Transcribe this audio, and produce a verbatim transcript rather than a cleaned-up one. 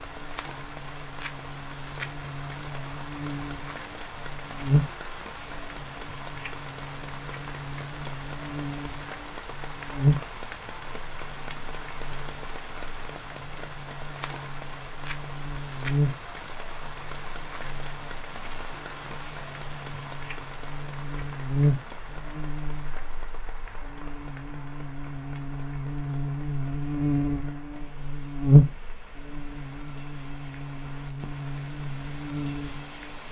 (no speech)